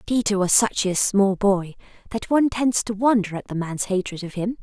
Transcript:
Peter was such a small boy that one tends to wonder at the man's hatred of him.